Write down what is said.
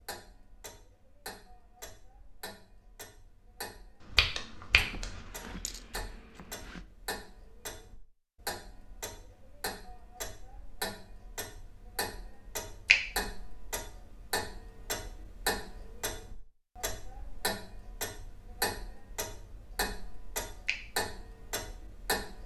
(no speech)